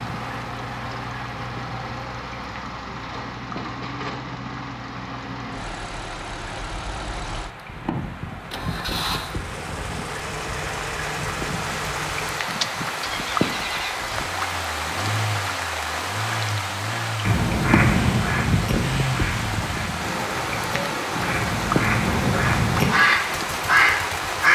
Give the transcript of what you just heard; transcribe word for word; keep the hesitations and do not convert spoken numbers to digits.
(no speech)